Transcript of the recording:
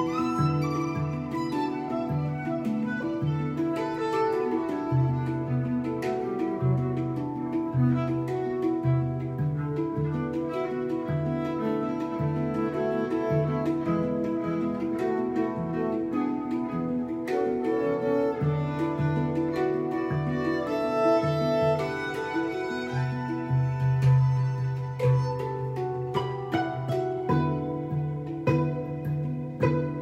(no speech)